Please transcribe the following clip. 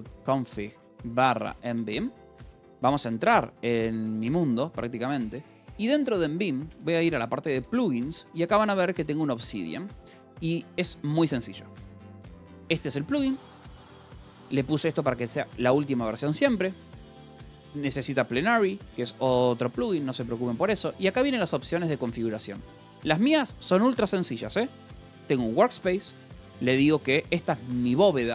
config/nvim. Vamos a entrar en mi mundo prácticamente. Y dentro de NVIM voy a ir a la parte de plugins y acá van a ver que tengo un Obsidian. Y es muy sencillo. Este es el plugin. Le puse esto para que sea la última versión siempre. Necesita Plenary, que es otro plugin, no se preocupen por eso. Y acá vienen las opciones de configuración. Las mías son ultra sencillas, ¿eh? Tengo un workspace. Le digo que esta es mi bóveda.